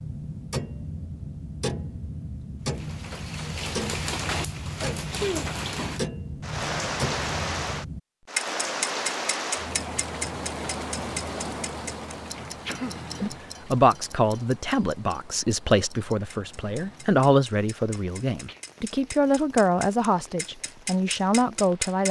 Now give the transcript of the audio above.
A box called the tablet box is placed before the first player, and all is ready for the real game. To keep your little girl as a hostage, and you shall not go till I